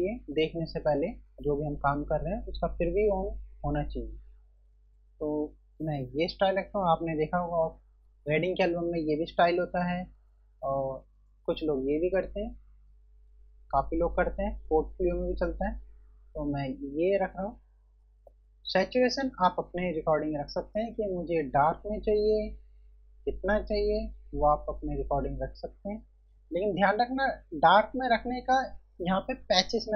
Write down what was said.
देखने से पहले जो भी हम काम कर रहे हैं उसका प्रीव्यू ऑन होना चाहिए। तो मैं ये स्टाइल रखता हूँ, आपने देखा होगा और वेडिंग के एल्बम में ये भी स्टाइल होता है और कुछ लोग ये भी करते हैं, काफ़ी लोग करते हैं, पोर्टफोलियो में भी चलता है। तो मैं ये रख रहा हूँ। सैचुरेशन आप अपने रिकॉर्डिंग रख सकते हैं कि मुझे डार्क में चाहिए, कितना चाहिए वो आप अपने रिकॉर्डिंग रख सकते हैं, लेकिन ध्यान रखना डार्क में रखने का यहाँ पे पैचेस में